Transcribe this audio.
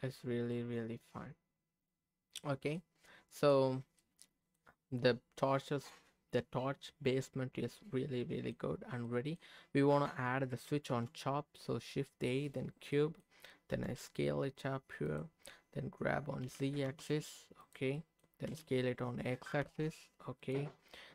It's really fun. Okay, so the torch basement is really good and ready. We want to add the switch on chop, so shift A, then cube, then I scale it up here, then grab on Z axis, okay, then scale it on X axis, okay,